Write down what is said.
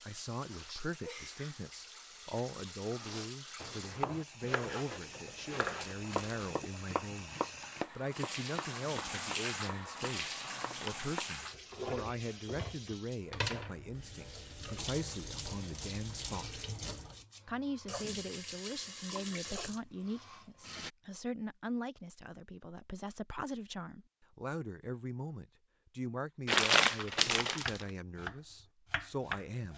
I saw it with perfect distinctness, all a dull blue, with a hideous veil over it that chilled the very marrow in my bones. But I could see nothing else but the old man's face, or person, for I had directed the ray as if by instinct, precisely upon the damned spot. Connie used to say that it was delicious and gave me a piquant uniqueness, a certain unlikeness to other people that possessed a positive charm. Louder every moment. Do you mark me well? I have told you that I am nervous. So I am.